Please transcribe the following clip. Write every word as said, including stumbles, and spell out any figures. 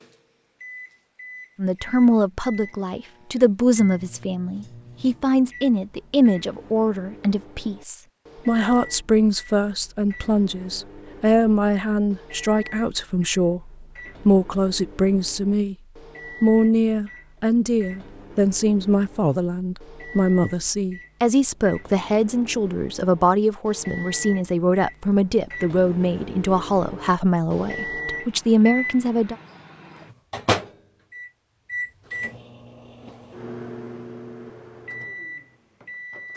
From the turmoil of public life to the bosom of his family, he finds in it the image of order and of peace. My heart springs first and plunges, ere my hand strike out from shore. More close it brings to me, more near and dear than seems my fatherland, my mother sea. As he spoke, the heads and shoulders of a body of horsemen were seen as they rode up from a dip the road made into a hollow half a mile away, to which the Americans have adopted.